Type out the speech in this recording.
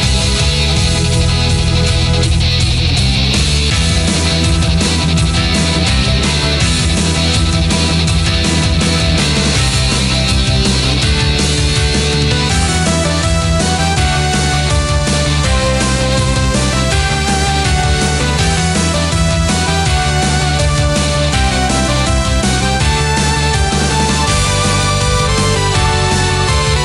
(no speech)